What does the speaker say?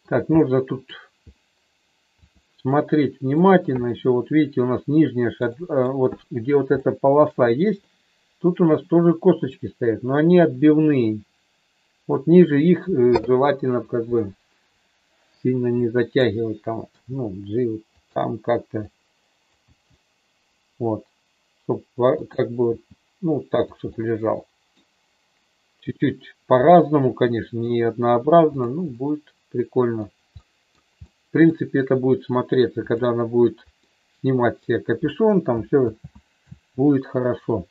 Так, нужно тут смотреть внимательно. Еще вот видите, у нас нижняя, вот где вот эта полоса есть, тут у нас тоже косточки стоят, но они отбивные. Вот ниже их желательно как бы сильно не затягивать там, ну, жил там как-то, вот, чтобы как бы, ну, так, чтобы лежал. Чуть-чуть по-разному, конечно, не однообразно, ну, будет прикольно. В принципе, это будет смотреться, когда она будет снимать себе капюшон, там все будет хорошо.